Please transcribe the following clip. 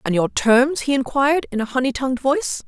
"And your terms?" he inquired in a honey-tongued voice.